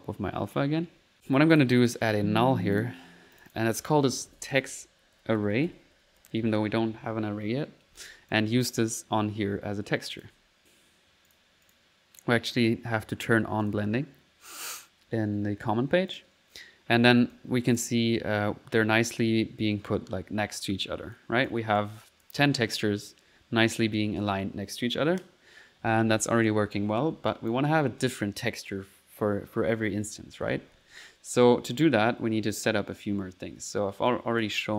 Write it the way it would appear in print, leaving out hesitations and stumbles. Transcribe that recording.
with my alpha again. What I'm going to do is add a null here, and let's call this text array, even though we don't have an array yet, and use this on here as a texture. We actually have to turn on blending in the comment page, and then we can see they're nicely being put like next to each other, right? We have 10 textures nicely being aligned next to each other, and that's already working well, but we want to have a different texture for every instance, right? So to do that, we need to set up a few more things. So I've already shown